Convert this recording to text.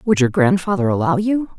Would your grandfather allow you?